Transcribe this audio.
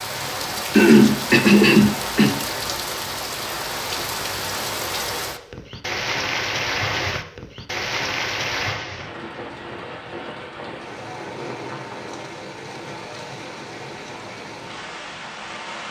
(no speech)